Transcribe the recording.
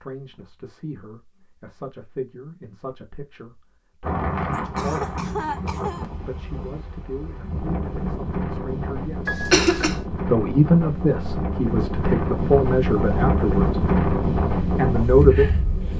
strangeness to see her as such a figure in such a picture, but she was to do and something stranger yet. Though even of this he was to take the full measure but afterwards, and the note of it